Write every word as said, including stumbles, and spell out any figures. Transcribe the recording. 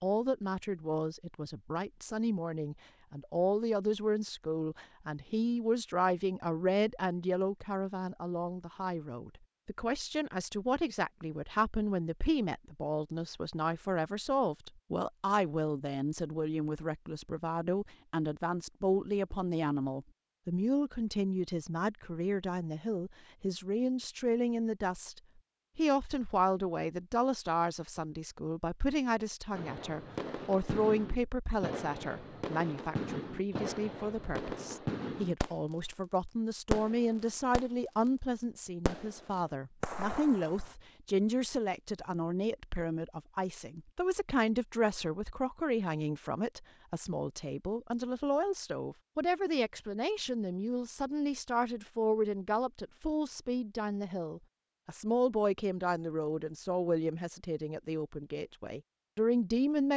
All that mattered was it was a bright sunny morning, and all the others were in school, and he was driving a red and yellow caravan along the high road. The question as to what exactly would happen when the pea met the baldness was now forever solved. "Well, I will then," said William with reckless bravado, and advanced boldly upon the animal. The mule continued his mad career down the hill, his reins trailing in the dust. He often whiled away the dullest hours of Sunday school by putting out his tongue at her, or throwing paper pellets at her, manufactured previously for the purpose. He had almost forgotten the stormy and decidedly unpleasant scene with his father. Nothing loath, Ginger selected an ornate pyramid of icing. There was a kind of dresser with crockery hanging from it, a small table, and a little oil stove. Whatever the explanation, the mule suddenly started forward and galloped at full speed down the hill. A small boy came down the road and saw William hesitating at the open gateway. During demon